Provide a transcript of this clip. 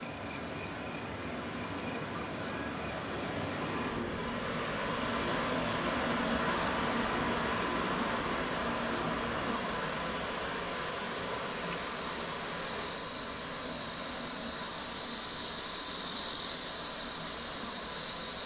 (no speech)